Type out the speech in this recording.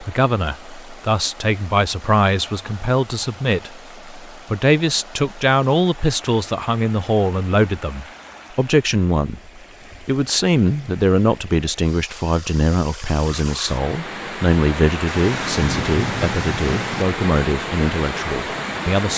The governor, thus taken by surprise, was compelled to submit, for Davis took down all the pistols that hung in the hall and loaded them. Objection 1. It would seem that there are not to be distinguished 5 genera of powers in a soul, namely vegetative, sensitive, appetitive, locomotive and intellectual. The other